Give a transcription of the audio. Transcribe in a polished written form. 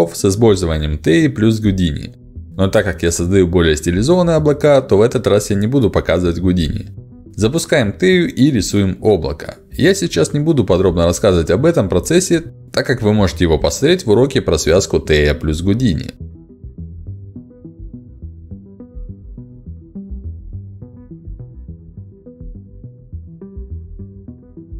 с использованием T плюс Houdini. Но так как я создаю более стилизованные облака, то в этот раз я не буду показывать Houdini. Запускаем T и рисуем облако. Я сейчас не буду подробно рассказывать об этом процессе, так как вы можете его посмотреть в уроке про связку T плюс Houdini.